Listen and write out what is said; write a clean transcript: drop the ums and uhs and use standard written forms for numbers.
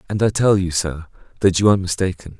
And I tell you, sir, that you are mistaken.